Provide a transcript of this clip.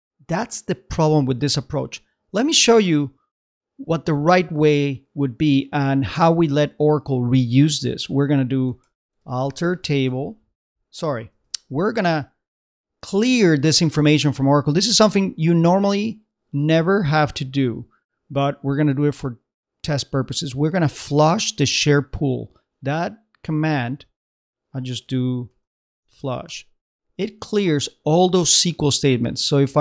That's the problem with this approach. Let me show you what the right way would be and how we let Oracle reuse this. We're going to do alter table. Sorry, we're going to clear this information from Oracle. This is something you normally never have to do, but we're going to do it for test purposes. We're going to flush the share pool. That command, I'll just do flush. It clears all those SQL statements. So if